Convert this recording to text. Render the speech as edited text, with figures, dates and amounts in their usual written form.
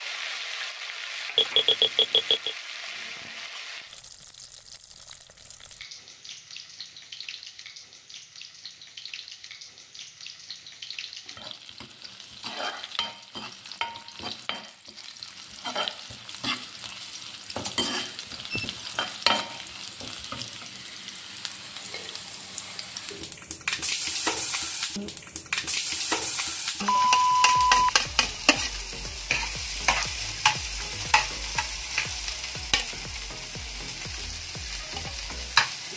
(no speech)